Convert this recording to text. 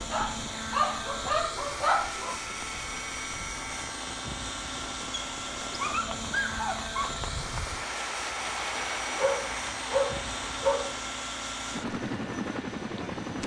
(no speech)